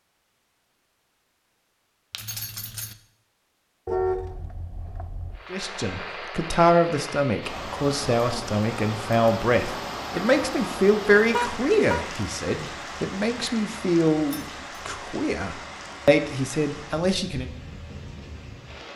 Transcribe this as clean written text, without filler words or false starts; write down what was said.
Question. Catarrh of the stomach, cause sour stomach and foul breath. It makes me feel very queer, he said. It makes me feel queer. He said, unless you can...